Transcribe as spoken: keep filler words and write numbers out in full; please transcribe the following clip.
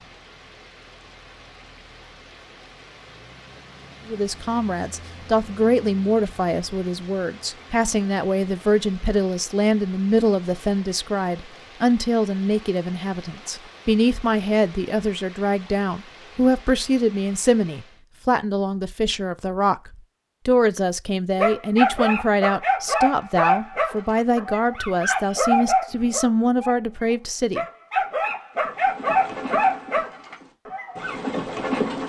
with his comrades, doth greatly mortify us with his words. Passing that way, the virgin pitiless land in the middle of the fen descried, untilled and naked of inhabitants. Beneath my head the others are dragged down, who have preceded me in simony, flattened along the fissure of the rock. Towards us came they, and each one cried out, Stop thou, for by thy garb to us thou seemest to be some one of our depraved city.